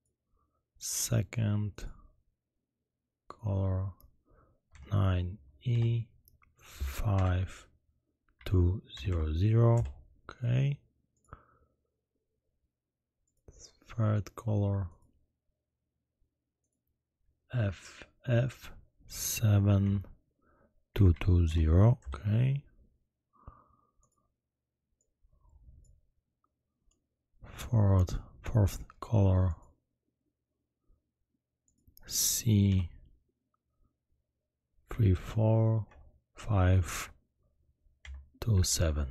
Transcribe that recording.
second color 9E5200. Okay, third color FF7220. Okay, fourth color C34527.